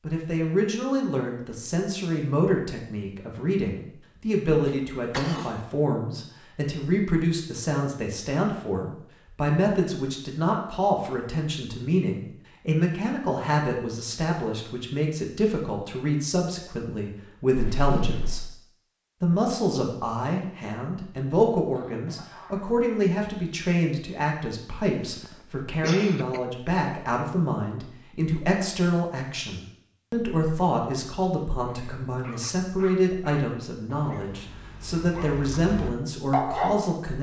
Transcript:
But if they originally learned the sensori motor technique of reading, the ability to identify forms and to reproduce the sounds they stand for, by methods which did not call for attention to meaning, a mechanical habit was established which makes it difficult to read subsequently with intelligence. The muscles of eye, hand, and vocal organs accordingly have to be trained to act as pipes for carrying knowledge back out of the mind into external action. Or thought is called upon to combine the separated items of knowledge so that their resemblance or causal connection